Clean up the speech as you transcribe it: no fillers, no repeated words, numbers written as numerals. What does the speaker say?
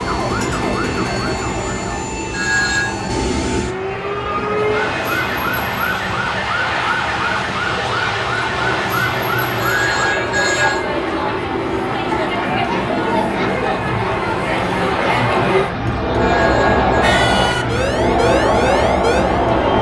(no speech)